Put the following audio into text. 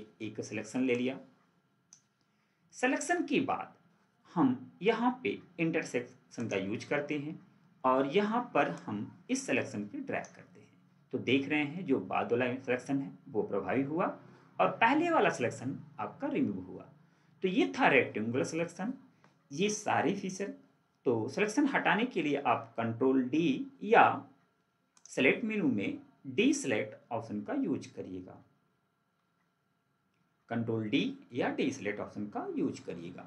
एक सिलेक्शन ले लिया। सिलेक्शन के बाद हम यहाँ पे इंटरसेक्शन का यूज करते हैं और यहाँ पर हम इस सिलेक्शन पे ड्रैग करते हैं। तो देख रहे हैं जो बाद वाला सिलेक्शन है वो प्रभावी हुआ और पहले वाला सिलेक्शन आपका रिमूव हुआ। तो ये था रेक्टेंगुलर सिलेक्शन, ये सारे फीचर। तो सिलेक्शन हटाने के लिए आप कंट्रोल D या सेलेक्ट मेनू में डीसेलेक्ट ऑप्शन का यूज करिएगा, कंट्रोल D या डीसेलेक्ट ऑप्शन का यूज करिएगा।